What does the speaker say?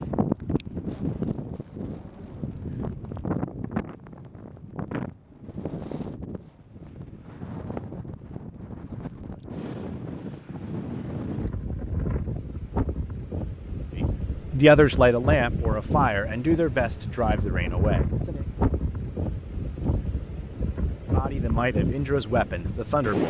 The others light a lamp or a fire and do their best to drive the rain away. The body that might have Indra's weapon, the thunderbolt.